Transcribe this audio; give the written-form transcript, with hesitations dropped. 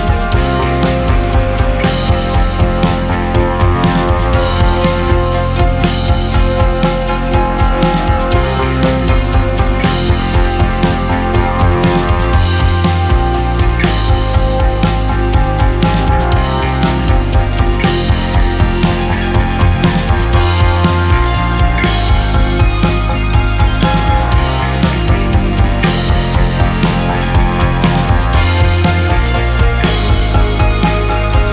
(no speech)